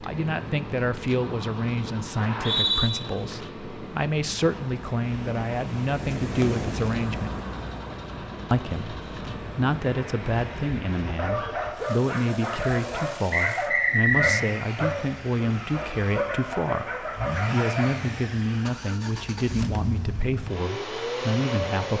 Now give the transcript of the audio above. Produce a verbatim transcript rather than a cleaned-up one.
I do not think that our field was arranged on scientific principles. I may certainly claim that I had nothing to do with its arrangement. Like him. Not that it's a bad thing in a man, though it may be carried too far, and I must say I do think William do carry it too far. He has never given me nothing which he didn't want me to pay for, not even half a